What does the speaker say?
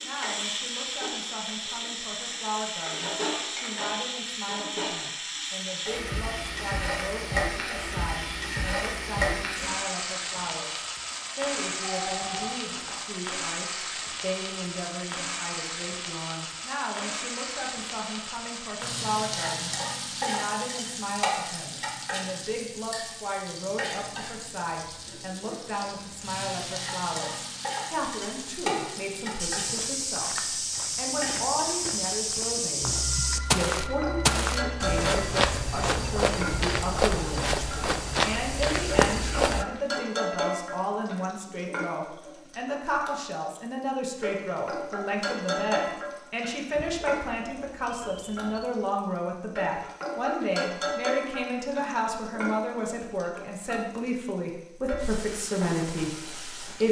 Now, when she looked up and saw him coming toward her flower garden, she nodded and smiled to him. Then the big rough spider rose up to her side and looked down and smiled at her flowers. Very agreeable indeed, sweet eyes, Daisy endeavoring to hide a great yawn. Now, when she looked up and saw him coming toward her flower garden, she nodded and smiled to him. And the big bluff squire rode up to her side and looked down with a smile at her flowers. Catherine, too, made some purchases herself. And when all these matters were arranged, the important evening came with just ushered her into the upper room. And in the end, she planted the dingle bells all in one straight row, and the cockle shells in another straight row, the length of the bed. And she finished by planting the cowslips in another long row at the back. One day, Mary came into the house where her mother was at work and said gleefully, with perfect serenity,